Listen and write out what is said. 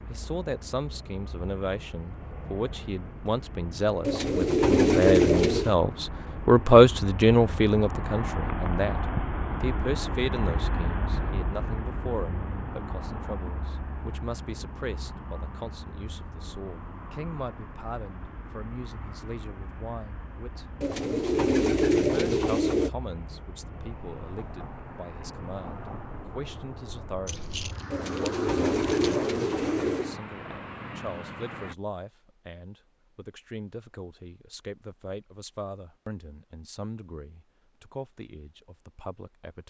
He saw that some schemes of innovation, for which he had once been zealous, whether good or bad in themselves, were opposed to the general feeling of the country, and that, if he persevered in those schemes, he had nothing before him but costly troubles, which must be suppressed by the constant use of the sword. The king might be pardoned for amusing his leisure with wine, wit, and the first House of Commons, which the people elected by his command, questioned his authority, and was resolved to abolish by a single act. Charles fled for his life, and, with extreme difficulty, escaped the fate of his father. Clarendon, in some degree, took off the edge of the public appetite